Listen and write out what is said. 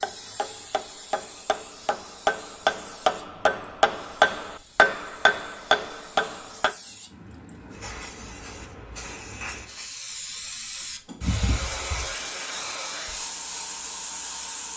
(no speech)